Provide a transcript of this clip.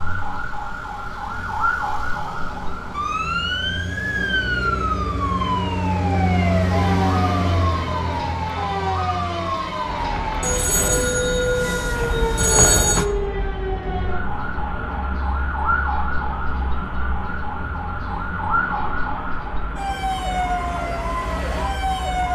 (no speech)